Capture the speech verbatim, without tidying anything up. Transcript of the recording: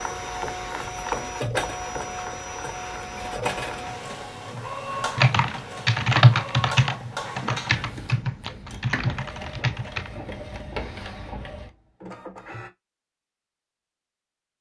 (no speech)